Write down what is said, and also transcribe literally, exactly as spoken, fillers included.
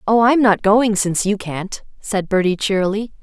"Oh, I'm not going since you can't," said Bertie cheerily.